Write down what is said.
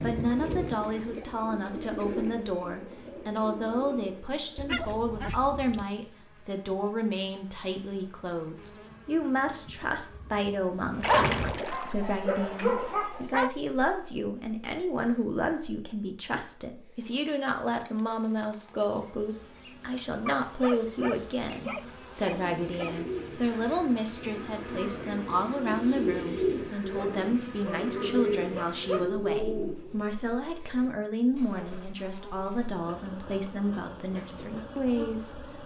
but none of the dollies was tall enough to open the door, and although they pushed and pulled with all their might, the door remained tightly closed. "You must trust Fido, Monkey," said Raggedy Ann, "because he loves you, and anyone who loves you can be trusted. If you do not let the Mamma mouse go, Boots, I shall not play with you again," said Raggedy Ann. Their little mistress had placed them all around the room and told them to be nice children while she was away. Marcella had come early in the morning and dressed all the dolls and placed them about the nursery.